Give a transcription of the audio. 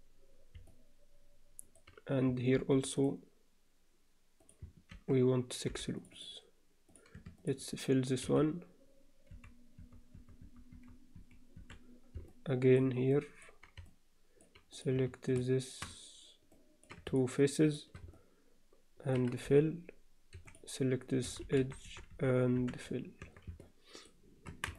and here also we want 6 loops. Let's fill this one again. Here select this 2 faces and fill, select this edge and fill.